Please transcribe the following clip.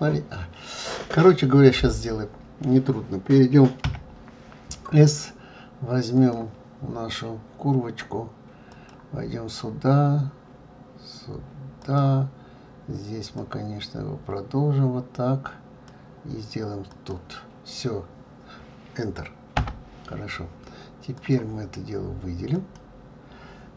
Короче говоря, сейчас сделаем. Нетрудно. Перейдем S. Возьмем нашу курвочку. Пойдем сюда. Сюда. Здесь мы, конечно, его продолжим вот так. И сделаем тут. Все. Enter. Хорошо. Теперь мы это дело выделим.